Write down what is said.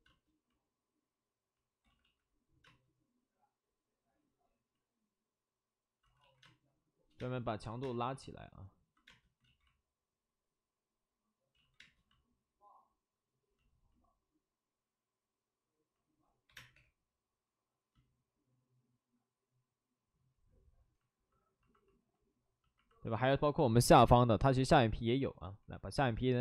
专门把强度拉起来啊。对吧？还有包括我们下方的，它其实下眼皮也有啊。来把下眼皮